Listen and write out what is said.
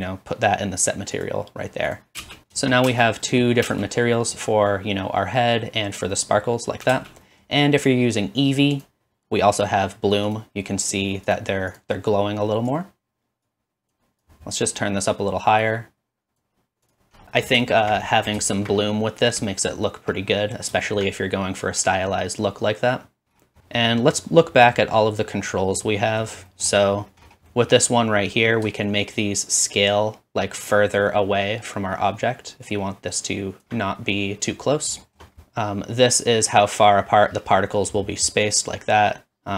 put that in the set material right there. So now we have two different materials for, our head and for the sparkles like that. And if you're using Eevee, we also have Bloom. You can see that they're glowing a little more. Let's just turn this up a little higher. I think having some bloom with this makes it look pretty good, especially if you're going for a stylized look like that. And let's look back at all of the controls we have. So with this one right here, we can make these scale like further away from our object if you want this to not be too close. This is how far apart the particles will be spaced like that.